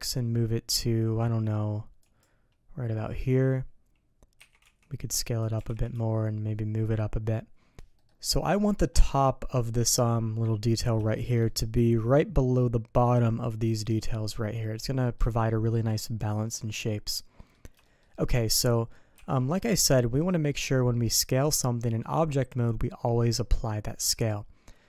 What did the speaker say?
X and move it to, I don't know, right about here. We could scale it up a bit more and maybe move it up a bit. So I want the top of this little detail right here to be right below the bottom of these details right here. It's going to provide a really nice balance in shapes. Okay, so like I said, we want to make sure when we scale something in object mode, we always apply that scale.